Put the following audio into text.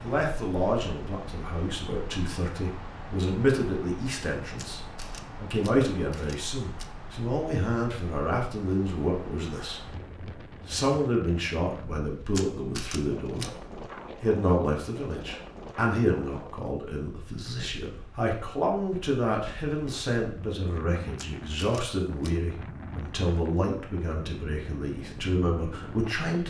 left the lodge and went up to the house about 2:30, was admitted at the east entrance, and came out again very soon. So all we had for our afternoon's work was this. Someone had been shot by the bullet that went through the door. He had not left the village, and he had not called in the physician. I clung to that heaven-sent bit of wreckage, exhausted and weary, until the light began to break in the east. To remember, we tried